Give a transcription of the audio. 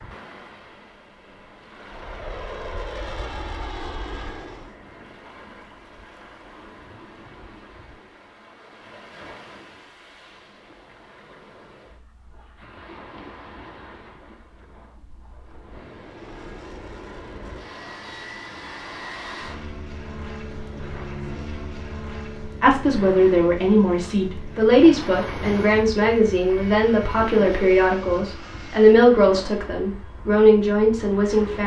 Asked us whether there were any more seed. The Lady's Book and Graham's Magazine were then the popular periodicals, and the mill girls took them, groaning joints and whizzing